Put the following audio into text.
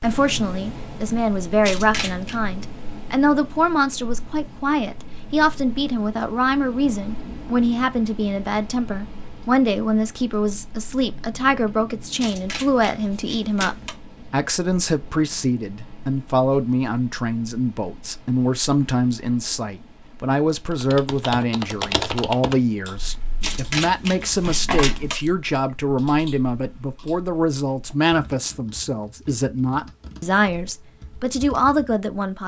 Unfortunately, this man was very rough and unkind, and though the poor monster was quite quiet, he often beat him without rhyme or reason when he happened to be in a bad temper. One day, when this keeper was asleep, a tiger broke its chain and flew at him to eat him up. Accidents have preceded and followed me on trains and boats, and were sometimes in sight, but I was preserved without injury through all the years. If Matt makes a mistake, it's your job to remind him of it before the results manifest themselves, is it not? Desires, but to do all the good that one